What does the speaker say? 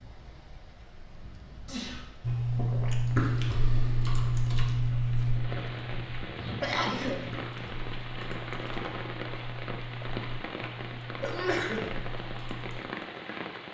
(no speech)